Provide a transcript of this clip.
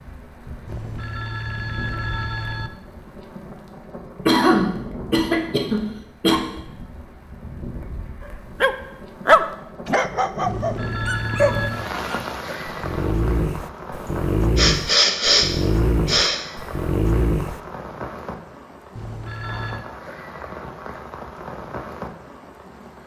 (no speech)